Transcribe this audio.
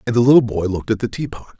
And the little boy looked at the teapot.